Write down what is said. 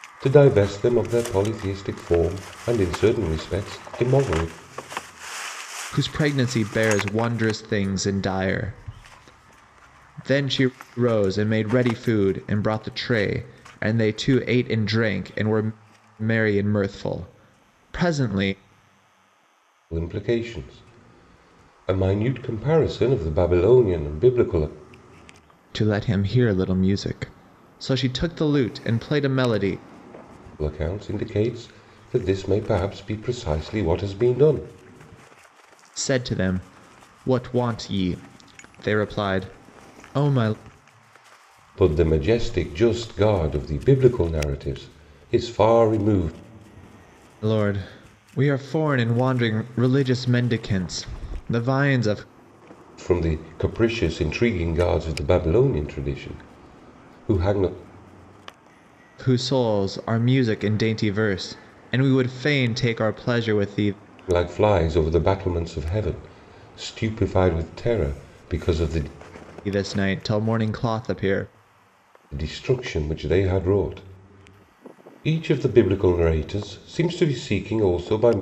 to divest them of their polytheistic form and, in certain respects, immoral. Whose pregnancy bears wondrous things and dire. Then she rose and made ready food and brought the tray, and they two ate and drank and were merry and mirthful. Presently, implications. A minute comparison of the Babylonian and biblical, to let him hear a little music. So she took the lute and played a melody. Accounts indicates that this may perhaps be precisely what has been done. Said to them, "What want ye?" They replied, "O my..." But the majestic, just God of the biblical narratives is far removed. Lord, we are foreign and wandering religious mendicants, the vines of... from the capricious, intriguing gods of the Babylonian tradition, who hang up... whose souls are music and dainty verse, and we would fain take our pleasure with thee, like flies over the battlements of heaven, stupefied with terror because of the... this night till morning cloth appear, the destruction which they had wrought. Each of the biblical narrators seems to be seeking also by